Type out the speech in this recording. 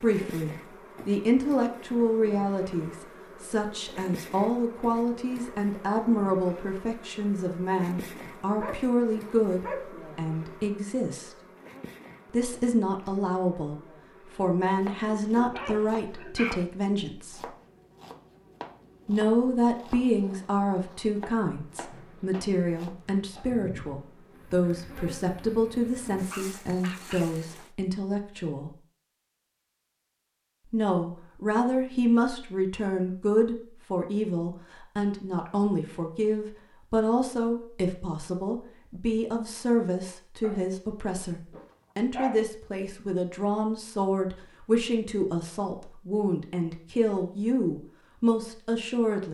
Briefly, the intellectual realities, such as all the qualities and admirable perfections of man, are purely good and exist. This is not allowable, for man has not the right to take vengeance. Know that beings are of two kinds, material and spiritual, those perceptible to the senses and those intellectual. No, rather he must return good for evil, and not only forgive, but also, if possible, be of service to his oppressor. Enter this place with a drawn sword, wishing to assault, wound, and kill you, most assuredly